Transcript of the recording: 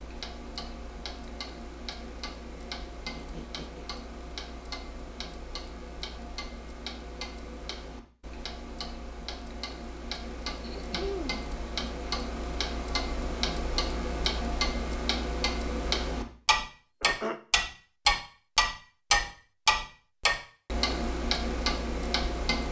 (no speech)